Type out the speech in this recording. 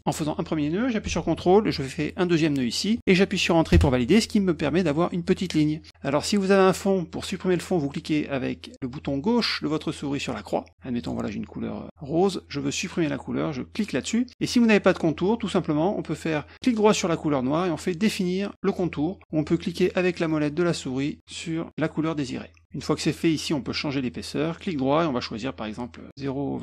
En faisant un premier nœud, j'appuie sur CTRL, je fais un deuxième nœud ici, et j'appuie sur Entrée pour valider, ce qui me permet d'avoir une petite ligne. Alors si vous avez un fond, pour supprimer le fond, vous cliquez avec le bouton gauche de votre souris sur la croix. Admettons, voilà, j'ai une couleur rose, je veux supprimer la couleur, je clique là-dessus. Et si vous n'avez pas de contour, tout simplement, on peut faire clic droit sur la couleur noire, et on fait définir le contour. On peut cliquer avec la molette de la souris sur la couleur désirée. Une fois que c'est fait, ici, on peut changer l'épaisseur, clic droit, et on va choisir par exemple 0,25